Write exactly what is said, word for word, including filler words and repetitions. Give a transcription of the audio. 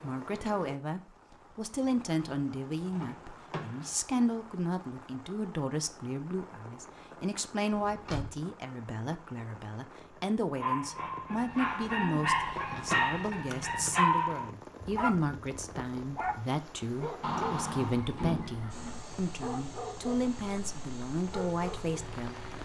Margaret, however, was still intent on divvying up any scandal could not look into her daughter's clear blue eyes and explain why Patty, Arabella, Clarabella, and the Whalens might not be the most desirable guests in the world. Even Margaret's time, that too, was given to Patty. In turn, two limp hands belonging to a white-faced girl